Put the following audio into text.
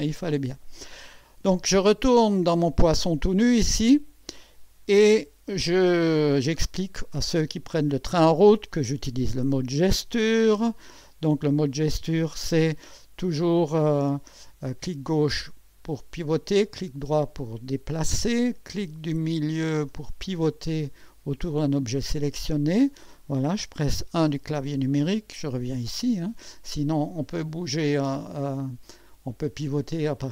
Et il fallait bien. Donc je retourne dans mon poisson tout nu ici et j'explique à ceux qui prennent le train en route que j'utilise le mode gesture. Donc le mode gesture, c'est toujours clic gauche pour pivoter, clic droit pour déplacer, clic du milieu pour pivoter autour d'un objet sélectionné. Voilà, je presse 1 du clavier numérique, je reviens ici. Sinon, on peut bouger, on peut pivoter